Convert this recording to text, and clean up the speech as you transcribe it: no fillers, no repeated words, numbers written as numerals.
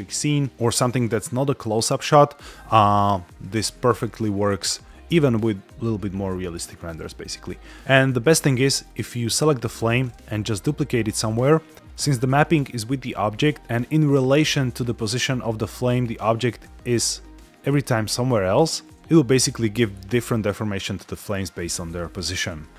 scene or something that's not a close-up shot, this perfectly works even with a little bit more realistic renders basically. And the best thing is, if you select the flame and just duplicate it somewhere, since the mapping is with the object and in relation to the position of the flame the object is every time somewhere else, it will basically give different deformation to the flames based on their position.